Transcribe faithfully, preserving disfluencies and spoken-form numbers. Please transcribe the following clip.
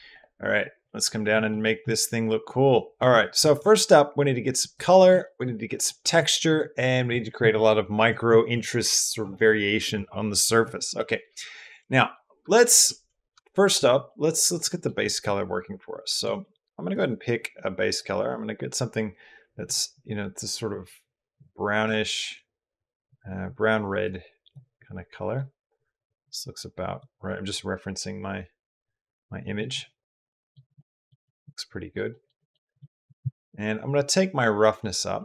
All right, let's come down and make this thing look cool. All right, so first up, we need to get some color, we need to get some texture, and we need to create a lot of micro interests or variation on the surface. Okay, now let's, first up, let's, let's get the base color working for us. So I'm gonna go ahead and pick a base color. I'm gonna get something that's, you know, this sort of brownish, uh, brown red kind of color. This looks about right. I'm just referencing my my image. Looks pretty good. And I'm going to take my roughness up.